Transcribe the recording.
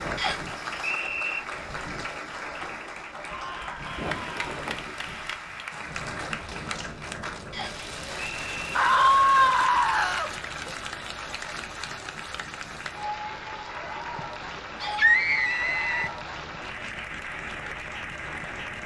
(no speech)